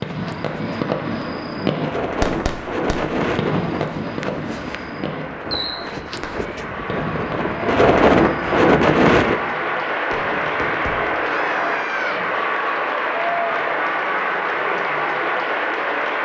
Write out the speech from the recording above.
(no speech)